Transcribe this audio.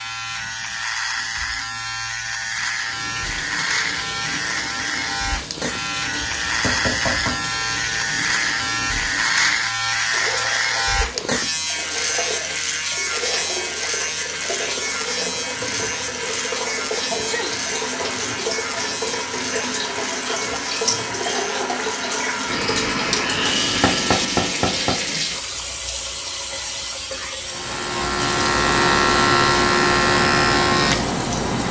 (no speech)